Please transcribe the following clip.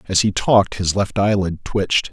As he talked, his left eyelid twitched.